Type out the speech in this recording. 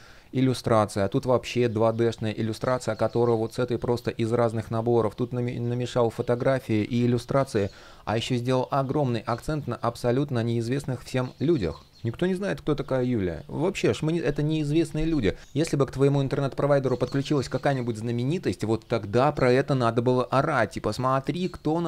иллюстрация. Тут вообще 2D-шная иллюстрация, которая вот с этой просто из разных наборов. Тут намешал фотографии и иллюстрации, а еще сделал огромный акцент на абсолютно неизвестных всем людях. Никто не знает, кто такая Юлия. Вообще, это неизвестные люди. Если бы к твоему интернет-провайдеру подключилась какая-нибудь знаменитость, вот тогда про это надо было орать. Типа, смотри, кто